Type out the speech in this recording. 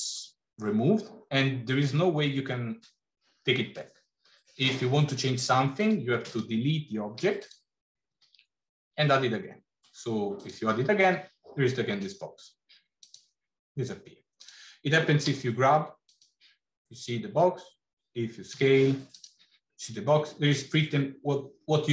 removed, and there is no way you can take it back. If you want to change something, you have to delete the object and add it again. So if you add it again, there is again this box. Disappear. It happens if you grab, you see the box. If you scale, see the box. There is written what you